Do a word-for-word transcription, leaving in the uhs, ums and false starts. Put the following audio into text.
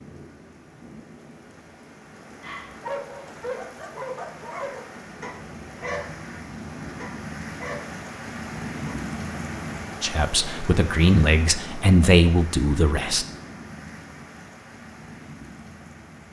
Chaps with the green legs, and they will do the rest.